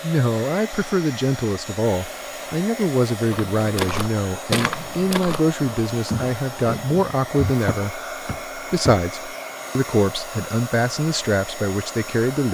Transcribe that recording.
No, I prefer the gentlest of all. I never was a very good rider, as you know, and in my grocery business I have got more awkward than ever. Besides, the corpse had unfastened the straps by which they carried the